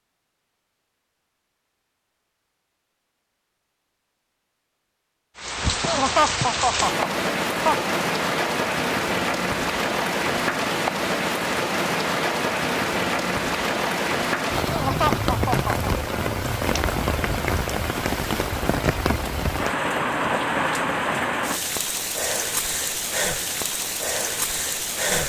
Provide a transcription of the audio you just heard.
(no speech)